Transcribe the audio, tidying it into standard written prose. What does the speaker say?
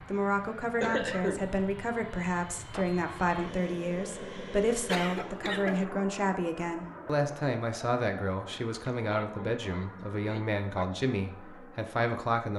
The Morocco-covered armchairs had been recovered, perhaps, during that 5 and 30 years, but if so, the covering had grown shabby again. Last time I saw that girl, she was coming out of the bedroom of a young man called Jimmy at 5 o'clock in the